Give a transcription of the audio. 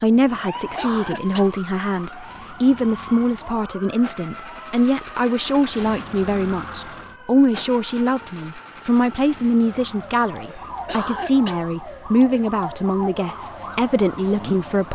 I never had succeeded in holding her hand, even the smallest part of an instant, and yet I was sure she liked me very much, almost sure she loved me. From my place in the musicians' gallery, I could see Mary moving about among the guests, evidently looking for a